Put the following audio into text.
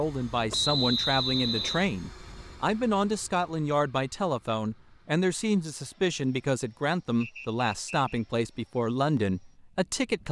stolen by someone traveling in the train. I've been on to Scotland Yard by telephone, and there seems a suspicion because at Grantham, the last stopping place before London, a ticket